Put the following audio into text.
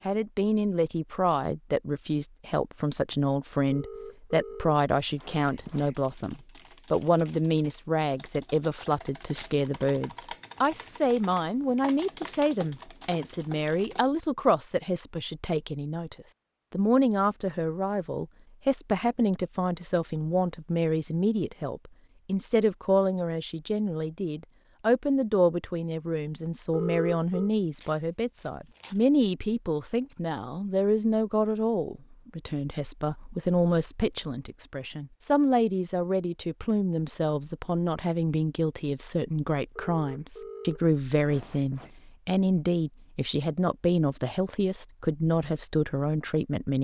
Had it been in Letty pride that refused help from such an old friend, that pride I should count no blossom, but one of the meanest rags that ever fluttered to scare the birds. I say mine when I need to say them, answered Mary, a little cross that Hesper should take any notice. The morning after her arrival, Hesper happening to find herself in want of Mary's immediate help, instead of calling her as she generally did, opened the door between their rooms and saw Mary on her knees by her bedside. "Many people think now there is no God at all," returned Hesper, with an almost petulant expression. "Some ladies are ready to plume themselves upon not having been guilty of certain great crimes." She grew very thin, and indeed, if she had not been of the healthiest, could not have stood her own treatment many